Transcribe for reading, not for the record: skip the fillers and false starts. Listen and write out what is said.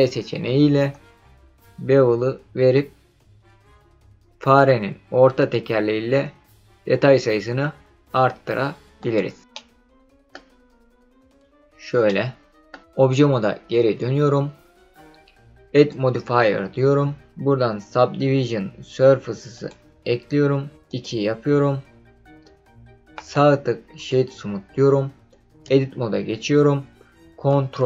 seçeneğiyle bevel'ı verip farenin orta tekerleğiyle detay sayısını arttırabiliriz. Şöyle obje moda geri dönüyorum. Add modifier diyorum. Buradan subdivision surfaces'ı ekliyorum. 2 yapıyorum. Sağ tık shade smooth diyorum. Edit moda geçiyorum. Ctrl